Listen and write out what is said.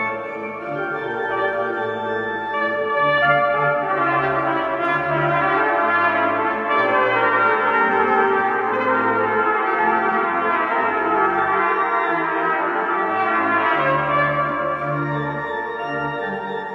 (no speech)